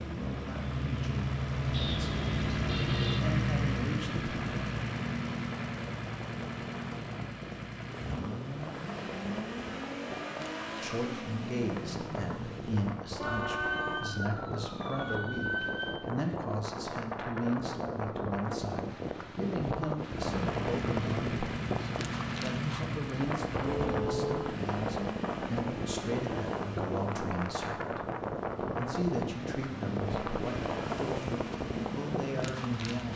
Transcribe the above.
Troy gazed at it in astonishment. His neck was rather weak, and then caused his head to lean slightly to one side, giving him a slight broken confidence. Then he held the reins firmly in his stout hands and rode straight ahead like a well-trained servant. "And see that you treat them with what they are in reality,"